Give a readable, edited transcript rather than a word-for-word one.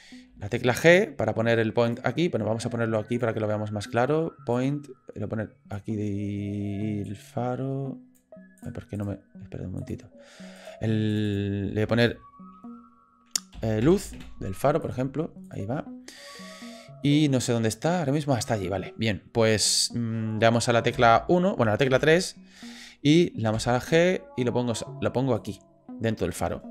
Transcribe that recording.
La tecla G para poner el point aquí. Bueno, vamos a ponerlo aquí para que lo veamos más claro. Point, voy a poner aquí el faro. ¿Por qué no me...? Espera un momentito. Le voy a poner luz del faro, por ejemplo. Ahí va. Y no sé dónde está ahora mismo. Está allí, vale. Bien, pues le damos a la tecla 1, bueno, a la tecla 3. Y le damos a la G y lo pongo aquí, dentro del faro.